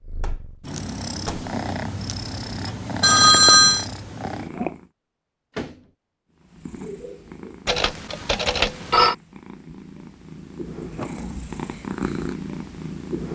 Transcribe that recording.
(no speech)